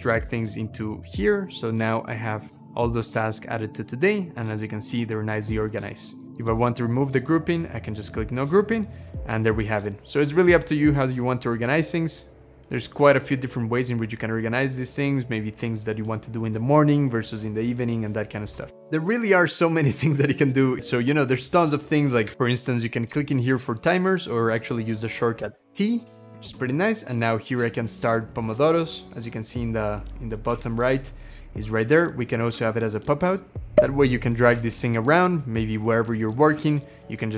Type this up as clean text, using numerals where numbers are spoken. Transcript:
drag things into here. So now I have all those tasks added to today, and as you can see, they're nicely organized. If I want to remove the grouping, I can just click no grouping, and there we have it. So it's really up to you how you want to organize things. There's quite a few different ways in which you can organize these things, maybe things that you want to do in the morning versus in the evening and that kind of stuff. There really are so many things that you can do. So, you know, there's tons of things, like for instance, you can click in here for timers or actually use the shortcut T, which is pretty nice. And now here I can start Pomodoros. As you can see in the bottom right is right there. We can also have it as a pop out. That way you can drag this thing around, maybe wherever you're working, you can just